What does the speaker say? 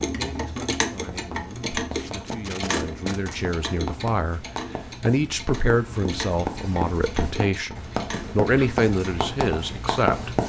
The 2 young men drew their chairs near the fire, and each prepared for himself a moderate potation, nor anything that is his except